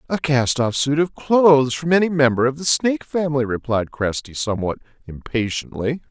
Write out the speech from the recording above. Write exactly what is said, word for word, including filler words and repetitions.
"A cast-off suit of clothes from any member of the snake family," replied Cresty somewhat impatiently.